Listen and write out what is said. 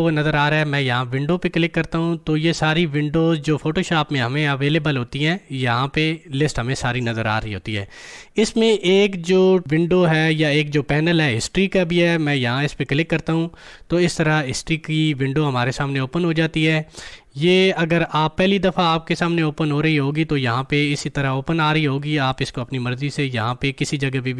नज़र आ रहा है। मैं यहाँ विंडो पे क्लिक करता हूँ तो ये सारी विंडोज़ जो फ़ोटोशॉप में हमें अवेलेबल होती हैं यहाँ पे लिस्ट हमें सारी नज़र आ रही होती है। इसमें एक जो विंडो है या एक जो पैनल है हिस्ट्री का भी है। मैं यहाँ इस पर क्लिक करता हूँ तो इस तरह हिस्ट्री की विंडो हमारे सामने ओपन हो जाती है। ये अगर आप पहली दफ़ा आपके सामने ओपन हो रही होगी तो यहाँ पे इसी तरह ओपन आ रही होगी। आप इसको अपनी मर्ज़ी से यहाँ पे किसी जगह पे भी